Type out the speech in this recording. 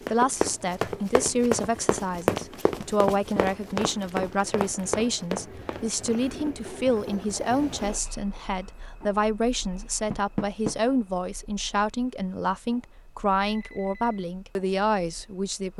The last step in this series of exercises to awaken a recognition of vibratory sensations is to lead him to feel in his own chest and head the vibrations set up by his own voice in shouting and laughing, crying or babbling. The eyes, which the